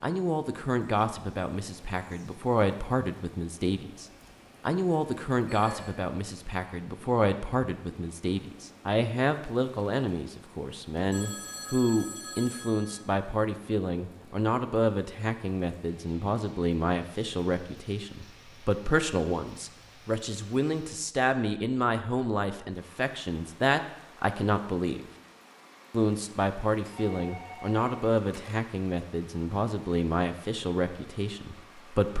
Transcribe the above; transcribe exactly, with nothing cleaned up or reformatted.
I knew all the current gossip about Missus Packard before I had parted with Miz Davies. I knew all the current gossip about Missus Packard before I had parted with Miz Davies. I have political enemies, of course, men who, influenced by party feeling, are not above attacking methods and possibly my official reputation, but personal ones, wretches willing to stab me in my home life and affections, that I cannot believe. Influenced by party feeling, are not above attacking methods and possibly my official reputation, but